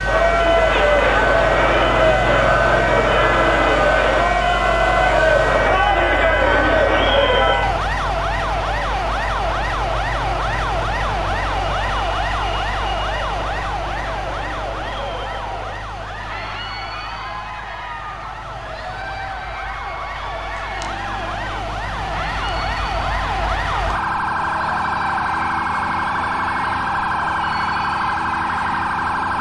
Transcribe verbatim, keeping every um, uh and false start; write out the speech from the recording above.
(no speech)